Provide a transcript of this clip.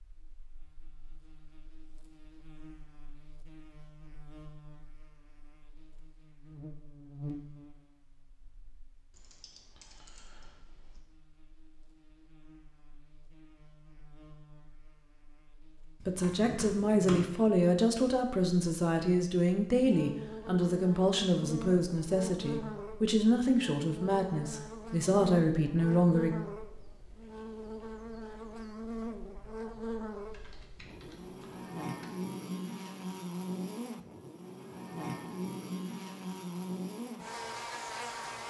But such acts of miserly folly are just what our present society is doing daily, under the compulsion of a supposed necessity, which is nothing short of madness. This art, I repeat, no longer